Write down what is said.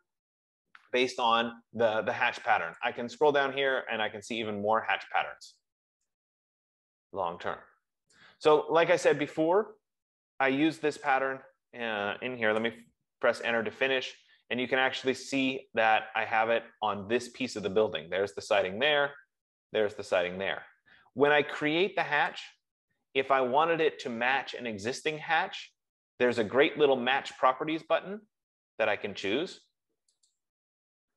based on the hatch pattern. I can scroll down here and I can see even more hatch patterns long term. So like I said before, I use this pattern in here. Let me press enter to finish. And you can actually see that I have it on this piece of the building. There's the siding there. There's the siding there. When I create the hatch, if I wanted it to match an existing hatch, there's a great little match properties button that I can choose.